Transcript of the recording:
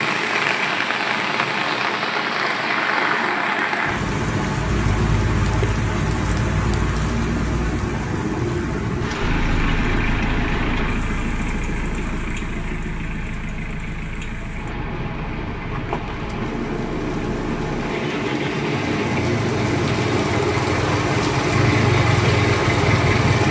(no speech)